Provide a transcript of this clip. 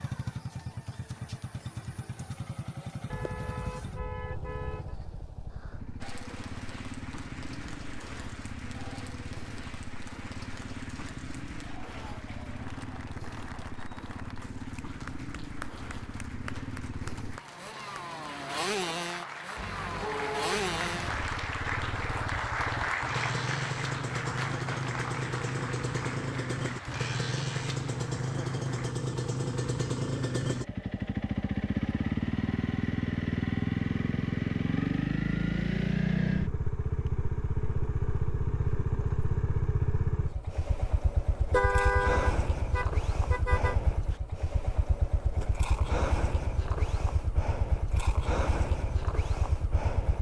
(no speech)